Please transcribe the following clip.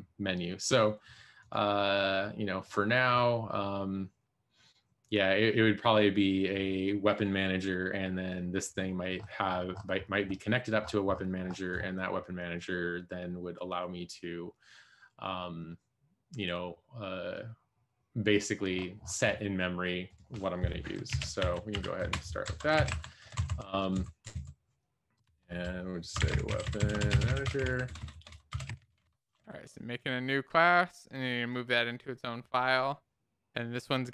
menu. So, you know, for now, yeah, it would probably be a weapon manager, and then this thing might be connected up to a weapon manager, and that weapon manager then would allow me to, you know, basically set in memory what I'm going to use. So we can go ahead and start with that. And we'll just say weapon manager. All right, so making a new class, and you're gonna move that into its own file. And this one's